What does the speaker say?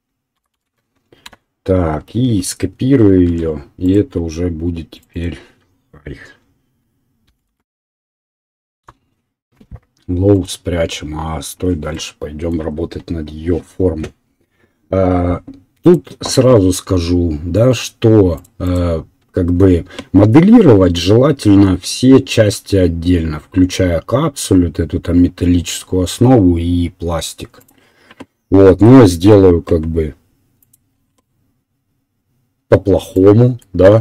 Так, и скопирую ее, и это уже будет теперь low спрячем, а стой дальше пойдем работать над ее формой. Тут сразу скажу, да, что как бы моделировать желательно все части отдельно, включая капсулю, эту там металлическую основу и пластик. Вот, но я сделаю как бы по-плохому, да.